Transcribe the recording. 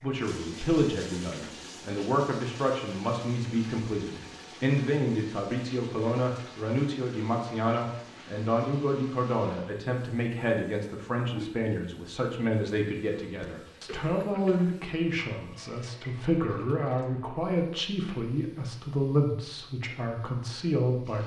Butchery and pillage had begun, and the work of destruction must needs be completed. In vain did Fabrizio Colonna, Ranuzio di Maxiano, and Don Ugo di Cardona attempt to make head against the French and Spaniards with such men as they could get together. External indications as to figure are required chiefly as to the limbs, which are concealed by